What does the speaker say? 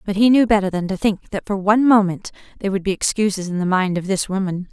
but he knew better than to think that for one moment there would be excuses in the mind of this woman.